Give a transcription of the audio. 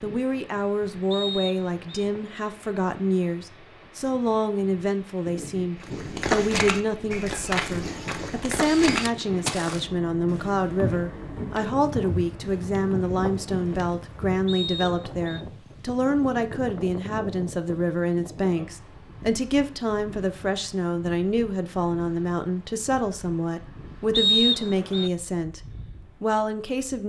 The weary hours wore away like dim, half-forgotten years. So long and eventful they seemed, though we did nothing but suffer. At the salmon hatching establishment on the McLeod River, I halted a week to examine the limestone belt grandly developed there, to learn what I could of the inhabitants of the river and its banks, and to give time for the fresh snow that I knew had fallen on the mountain to settle somewhat, with a view to making the ascent. While in case of